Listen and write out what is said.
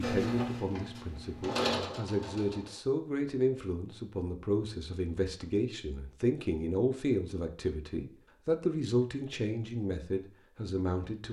dependent upon this principle, has exerted so great an influence upon the process of investigation and thinking in all fields of activity, that the resulting change in method has amounted to